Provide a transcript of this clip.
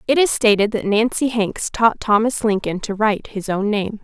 It is stated that Nancy Hanks taught Thomas Lincoln to write his own name.